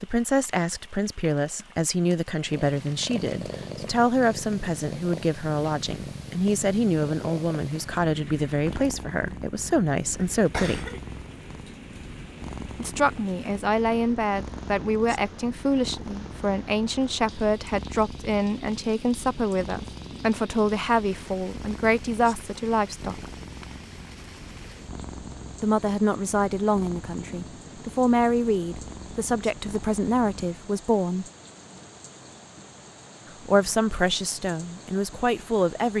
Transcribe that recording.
The princess asked Prince Peerless, as he knew the country better than she did, to tell her of some peasant who would give her a lodging, and he said he knew of an old woman whose cottage would be the very place for her. It was so nice and so pretty. It struck me as I lay in bed that we were acting foolishly, for an ancient shepherd had dropped in and taken supper with us, and foretold a heavy fall and great disaster to livestock. The mother had not resided long in the country before Mary Read, the subject of the present narrative, was born. Or of some precious stone, and was quite full of every